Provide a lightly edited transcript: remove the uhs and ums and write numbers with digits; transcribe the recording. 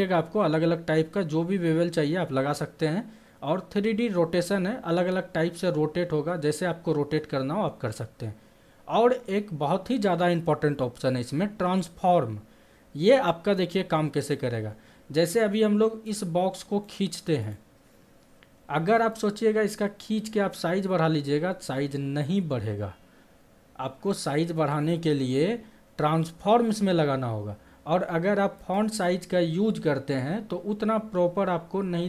आपको अलग अलग टाइप का जो भी बेवल चाहिए आप लगा सकते हैं। और 3D रोटेशन है, अलग अलग टाइप से रोटेट होगा, जैसे आपको रोटेट करना हो आप कर सकते हैं। और एक बहुत ही ज़्यादा इंपॉर्टेंट ऑप्शन है इसमें, ट्रांसफॉर्म। ये आपका देखिए काम कैसे करेगा। जैसे अभी हम लोग इस बॉक्स को खींचते हैं, अगर आप सोचिएगा इसका खींच के आप साइज़ बढ़ा लीजिएगा, साइज़ नहीं बढ़ेगा। आपको साइज़ बढ़ाने के लिए ट्रांसफॉर्म इसमें लगाना होगा। और अगर आप फॉन्ट साइज का यूज करते हैं तो उतना प्रॉपर आपको नहीं